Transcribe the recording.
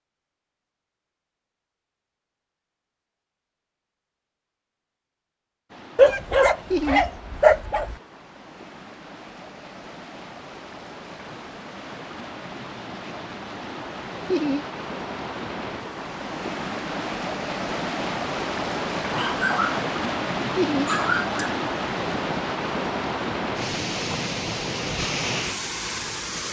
(no speech)